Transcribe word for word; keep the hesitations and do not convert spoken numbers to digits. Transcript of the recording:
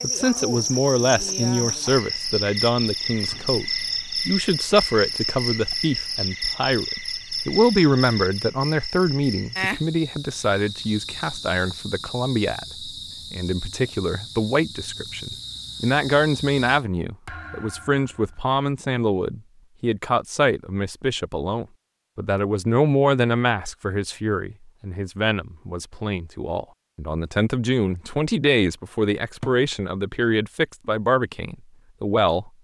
But since it was more or less in your service that I donned the king's coat, you should suffer it to cover the thief and pirate. It will be remembered that on their third meeting, the committee had decided to use cast iron for the Columbiad, and in particular, the white description. In that garden's main avenue, that was fringed with palm and sandalwood, he had caught sight of Miss Bishop alone, but that it was no more than a mask for his fury, and his venom was plain to all. And on the tenth of June, twenty days before the expiration of the period fixed by Barbicane, the well,